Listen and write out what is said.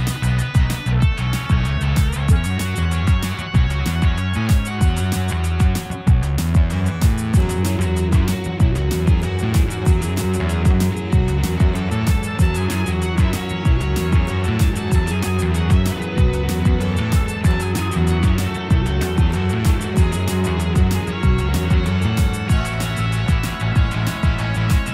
(no speech)